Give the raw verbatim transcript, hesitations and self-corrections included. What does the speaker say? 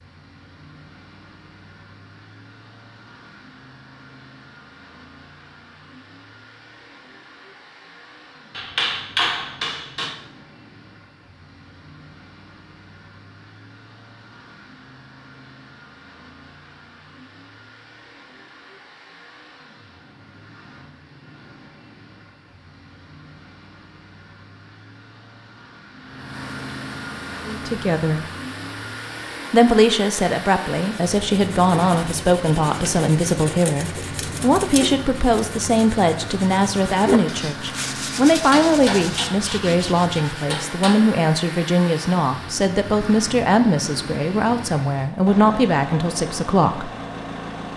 Together. Then Felicia said abruptly, as if she had gone on with a spoken thought to some invisible hearer, "What if he should propose the same pledge to the Nazareth Avenue Church?" When they finally reached Mister Gray's lodging place, the woman who answered Virginia's knock said that both Mister and Missus Gray were out somewhere and would not be back until six o'clock.